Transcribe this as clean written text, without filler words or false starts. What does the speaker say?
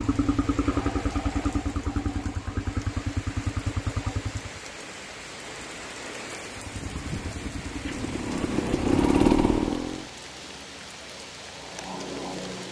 (no speech)